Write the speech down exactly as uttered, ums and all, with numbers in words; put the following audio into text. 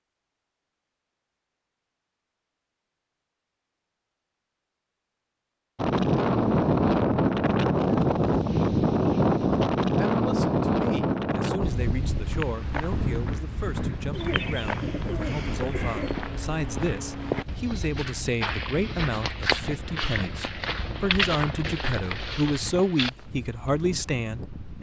Having listened to me, as soon as they reached the shore, Pinocchio was the first to jump to the ground to help his old father. Besides this, he was able to save the great amount of fifty pennies, offered his arm to Geppetto, who was so weak he could hardly stand,